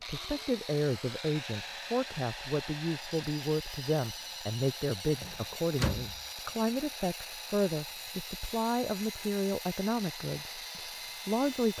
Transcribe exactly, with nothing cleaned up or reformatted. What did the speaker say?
Prospective heirs of agents forecast what the use will be worth to them and make their bids accordingly. Climate affects, further, the supply of material economic goods, largely